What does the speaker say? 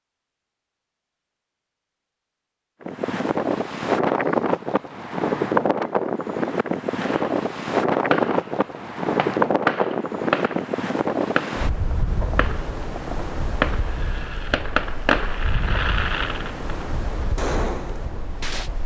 (no speech)